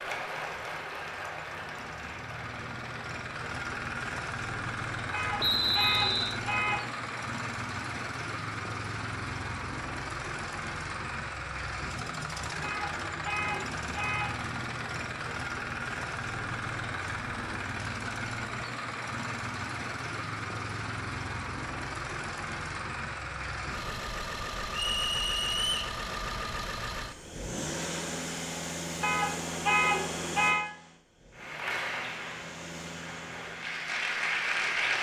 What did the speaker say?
(no speech)